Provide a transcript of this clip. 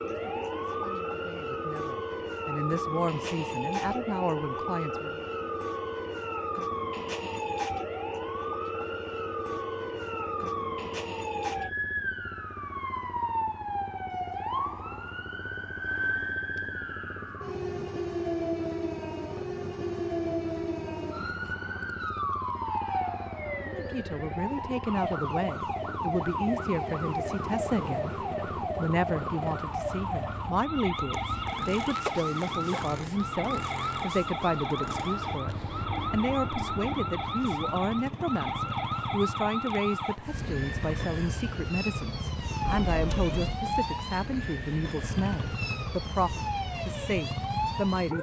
It's funny the day would never. And in this warm season, and at an hour when clients were when Nagito were really taken out of the way, it would be easier for him to see Tessa again whenever he wanted to see her. My relief is they would stone the Holy Fathers themselves if they could find a good excuse for it. And they are persuaded that you are a necromancer who is trying to raise the pestilence by selling secret medicines. And I am told your specifics have included an evil smell. The prophet, the saint, the mighty